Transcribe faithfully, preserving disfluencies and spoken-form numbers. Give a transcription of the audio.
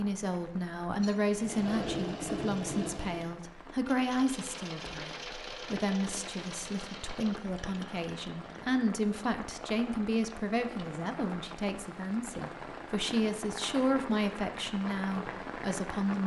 is old now, and the roses in her cheeks have long since paled. Her grey eyes are still bright, with their mischievous little twinkle upon occasion, and, in fact, Jane can be as provoking as ever when she takes a fancy, for she is as sure of my affection now as upon the